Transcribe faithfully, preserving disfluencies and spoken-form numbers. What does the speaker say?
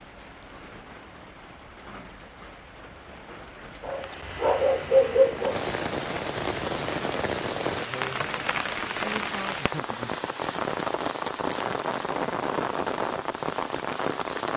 Very fast.